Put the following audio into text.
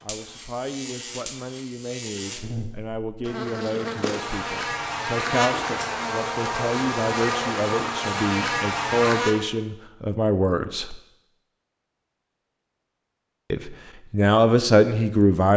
I will supply you with what money you may need, and I will give you a letter to those people. Tell Couch that what they tell you by virtue of it shall be a corroboration of my words. Now of a sudden he grew violent.